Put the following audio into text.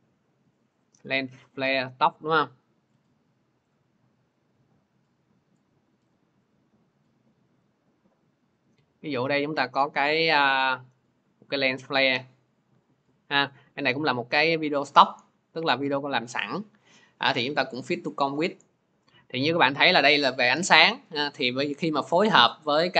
Lens flare tóc đúng không? Ví dụ đây chúng ta có cái lens flare ha. Cái này cũng là một cái video stock, tức là video có làm sẵn. Thì chúng ta cũng fit to con with. Thì như các bạn thấy là đây là về ánh sáng thì khi mà phối hợp với